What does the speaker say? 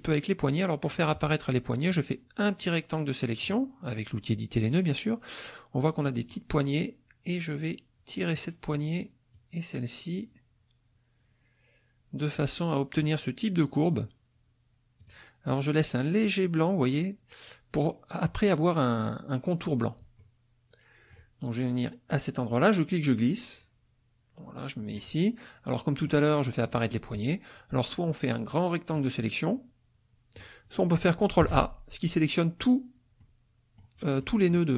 avec les poignées. Alors pour faire apparaître les poignées, je fais un petit rectangle de sélection, avec l'outil éditer les nœuds bien sûr. On voit qu'on a des petites poignées, et je vais tirer cette poignée et celle-ci, de façon à obtenir ce type de courbe. Alors je laisse un léger blanc, vous voyez, pour après avoir un contour blanc. Donc je vais venir à cet endroit-là, je clique, je glisse. Voilà, je me mets ici. Alors comme tout à l'heure, je fais apparaître les poignées. Alors soit on fait un grand rectangle de sélection, soit on peut faire CTRL A, ce qui sélectionne tous les nœuds